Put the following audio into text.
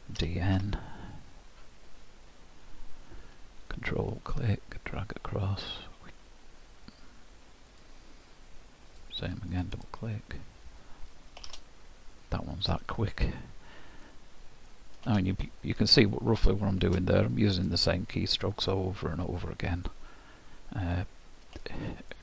DN, control click, drag across, same again, double click. That one's that quick. I mean, you can see roughly what I'm doing there. I'm using the same keystrokes over and over again.